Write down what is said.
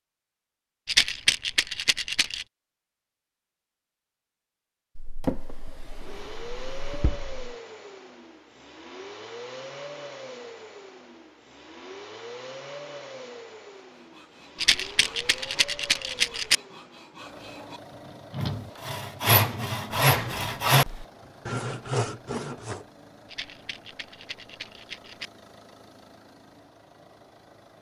(no speech)